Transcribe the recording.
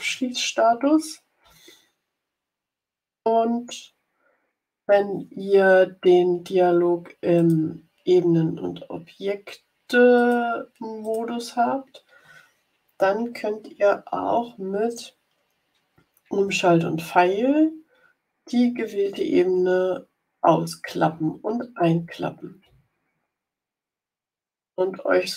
Abschließstatus. Und wenn ihr den Dialog im Ebenen- und Objekte-Modus habt, dann könnt ihr auch mit Umschalt und Pfeil die gewählte Ebene ausklappen und einklappen und euch